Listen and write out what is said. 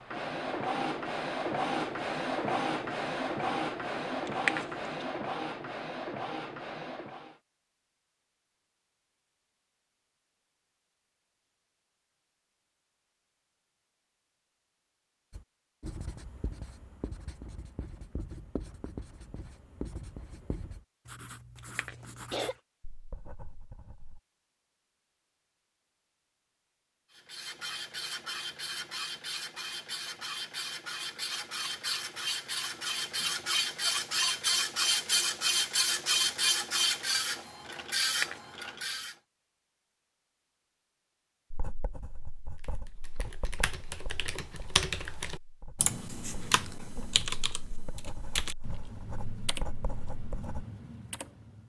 (no speech)